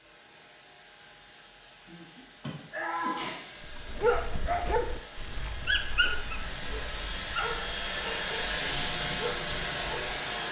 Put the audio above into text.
(no speech)